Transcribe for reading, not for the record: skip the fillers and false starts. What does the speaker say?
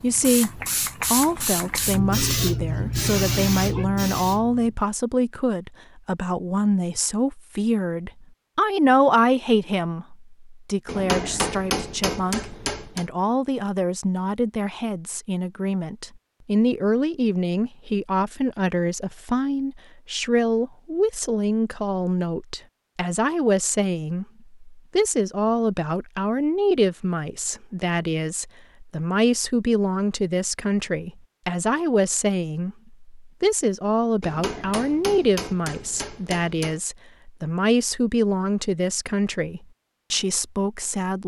You see, all felt they must be there so that they might learn all they possibly could about one they so feared. "I know I hate him," declared Striped Chipmunk, and all the others nodded their heads in agreement. In the early evening, he often utters a fine, shrill, whistling call note. As I was saying, this is all about our native mice, that is, the mice who belong to this country. As I was saying, this is all about our native mice, that is, the mice who belong to this country. She spoke sadly.